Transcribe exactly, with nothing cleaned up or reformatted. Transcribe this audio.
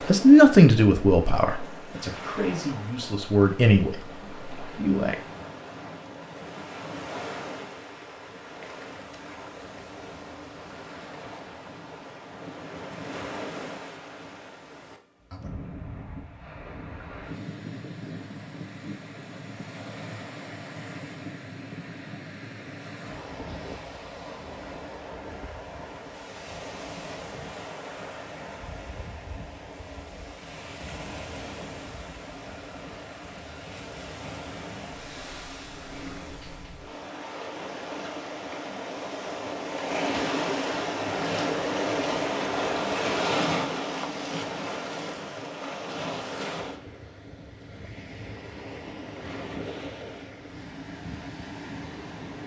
has nothing to do with willpower. It's a crazy, useless word anyway. You act.